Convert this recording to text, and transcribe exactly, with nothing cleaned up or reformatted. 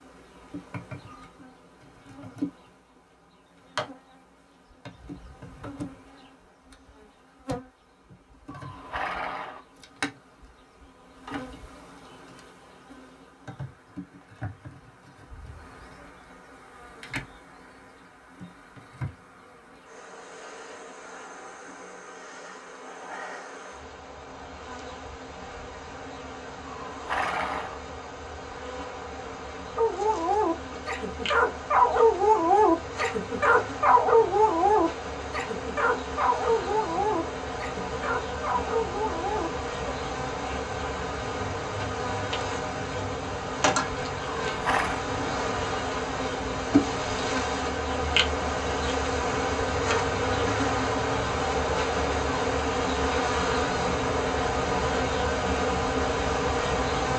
(no speech)